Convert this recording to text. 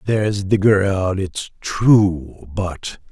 There's the girl, it's true, but